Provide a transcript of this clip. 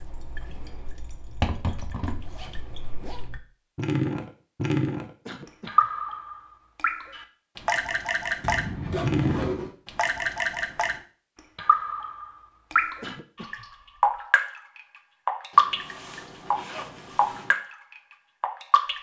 (no speech)